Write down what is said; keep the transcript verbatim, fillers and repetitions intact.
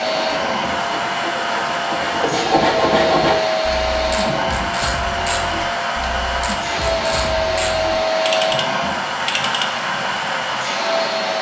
(no speech)